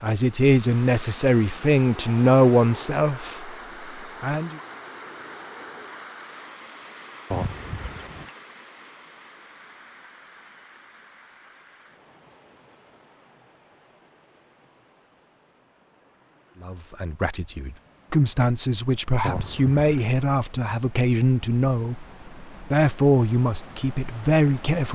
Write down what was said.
as it is a necessary thing to know oneself, and love and gratitude, circumstances which perhaps you may hereafter have occasion to know. Therefore you must keep it very careful.